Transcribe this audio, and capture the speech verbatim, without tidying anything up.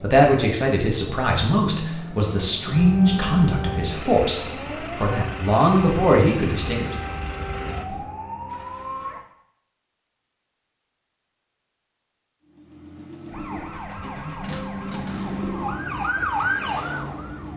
But that which excited his surprise most was the strange conduct of his horse, for that long before he could distinguish